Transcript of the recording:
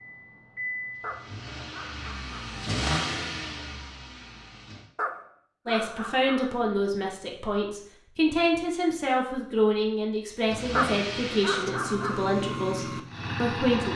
Less profound upon those mystic points, contented himself with groaning and expressing his edification at suitable intervals to acquainted